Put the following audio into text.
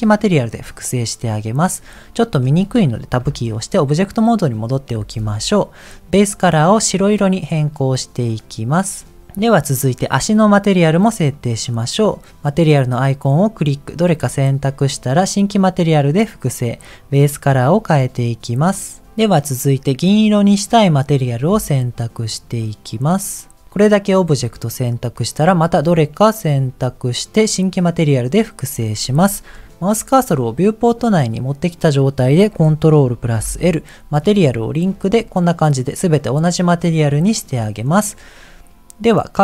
マテリアルで複製してあげます。ちょっと見にくいのでタブキーを押してオブジェクトモードに戻っておきましょう。ベースカラーを白色に変更していきます。では続いて足のマテリアルも設定しましょう。マテリアルのアイコンをクリック、どれか選択したら新規マテリアルで複製、ベースカラーを変えていきます。では続いて銀色にしたいマテリアルを選択していきます。これだけオブジェクト選択したらまたどれか選択して新規マテリアルで複製します。マウスカーソルをビューポート内に持ってきた状態でコントロールプラス L、マテリアルをリンクでこんな感じで全て同じマテリアルにしてあげます。では